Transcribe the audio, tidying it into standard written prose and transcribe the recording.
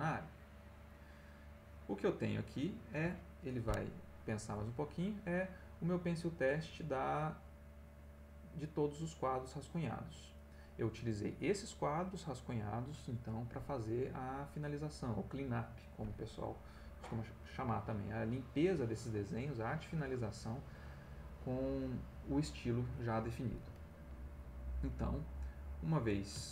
na área. O que eu tenho aqui ele vai pensar mais um pouquinho, o meu pencil test de todos os quadros rascunhados. Eu utilizei esses quadros rascunhados, então, para fazer a finalização, o cleanup, como o pessoal costuma chamar também, a limpeza desses desenhos, a arte finalização com o estilo já definido. Então, uma vez